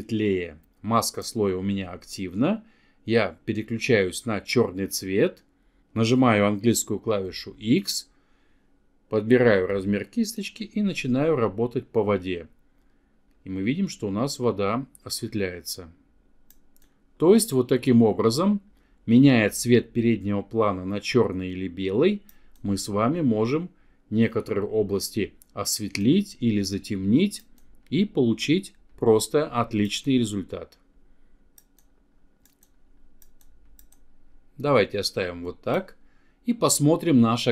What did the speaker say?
светлее. Маска слоя у меня активна. Я переключаюсь на черный цвет. Нажимаю английскую клавишу X. Подбираю размер кисточки и начинаю работать по воде. И мы видим, что у нас вода осветляется. То есть вот таким образом, меняя цвет переднего плана на черный или белый, мы с вами можем некоторые области осветлить или затемнить и получить просто отличный результат. Давайте оставим вот так и посмотрим наш